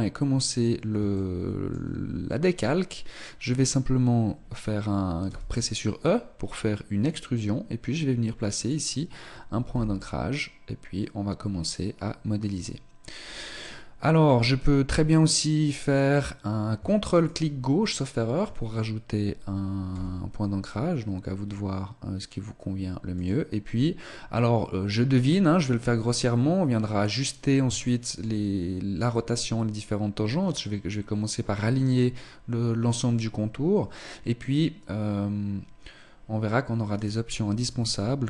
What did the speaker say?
Et commencer la décalque, je vais simplement presser sur E pour faire une extrusion et puis je vais venir placer ici un point d'ancrage et puis on va commencer à modéliser. Alors je peux très bien aussi faire un CTRL-clic gauche sauf erreur pour rajouter un point d'ancrage, donc à vous de voir ce qui vous convient le mieux. Et puis, alors je devine, je vais le faire grossièrement, on viendra ajuster ensuite la rotation, les différentes tangentes. Je vais commencer par aligner l'ensemble du contour et puis on verra qu'on aura des options indispensables